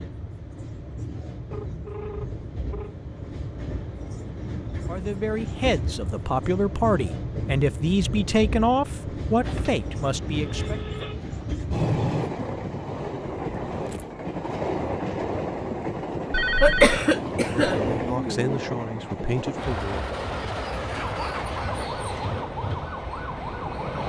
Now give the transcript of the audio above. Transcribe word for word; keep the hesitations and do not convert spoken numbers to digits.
Are the very heads of the popular party, and if these be taken off, what fate must be expected? Marks and the shrines were painted for war.